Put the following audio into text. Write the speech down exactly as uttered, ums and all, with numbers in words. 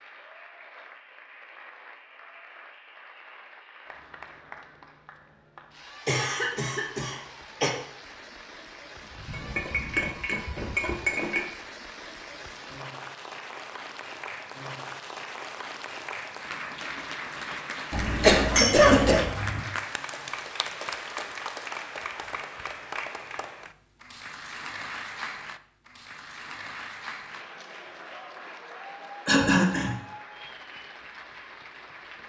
(no speech)